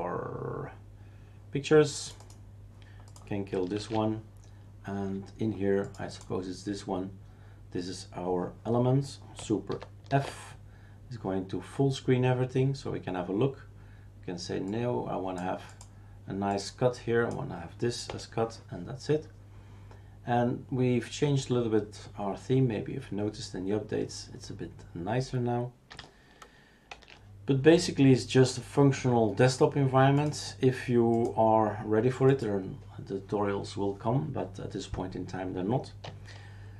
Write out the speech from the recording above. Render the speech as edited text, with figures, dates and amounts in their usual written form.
our pictures. Can kill this one, and in here I suppose it's this one. This is our elements. Super F is going to full screen everything so we can have a look. We can say no, I want to have a nice cut here, I want to have this as cut, and that's it. And we've changed a little bit our theme. Maybe you've noticed in the updates it's a bit nicer now. But basically it's just a functional desktop environment. If you are ready for it, the tutorials will come, but at this point in time they're not.